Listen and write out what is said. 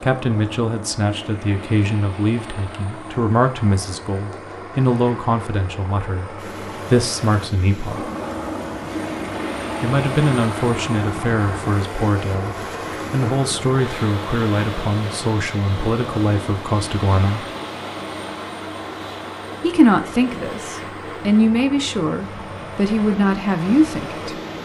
Captain Mitchell had snatched at the occasion of leave-taking to remark to Mrs. Gold, in a low, confidential mutter, "This marks an epoch." It might have been an unfortunate affair for his poor Dell, and the whole story threw a queer light upon the social and political life of Costaguana. He cannot think this, and you may be sure that he would not have you think it.